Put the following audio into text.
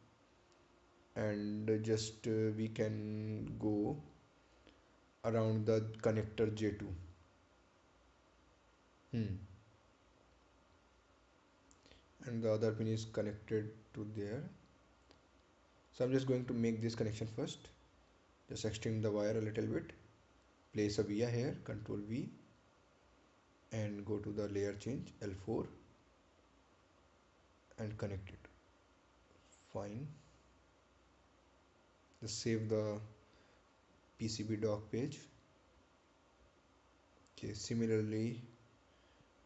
and just we can go around the connector J2. And the other pin is connected to there, so I'm just going to make this connection first. Just extend the wire a little bit, place a via here, Control V, and go to the layer change L4 and connect it. Fine. Just save the PCB doc page. Okay, similarly